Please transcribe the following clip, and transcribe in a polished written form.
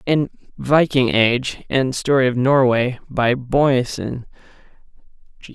in Viking Age and Story of Norway by Boyesen.